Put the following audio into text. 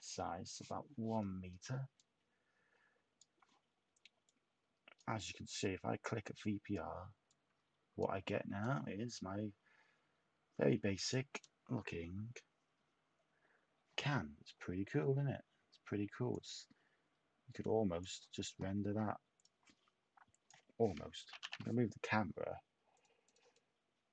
size, about 1 meter. As you can see, if I click at VPR, what I get now is my very basic looking can. It's pretty cool, isn't it? It's pretty cool. You could almost just render that. Almost. I'm going to move the camera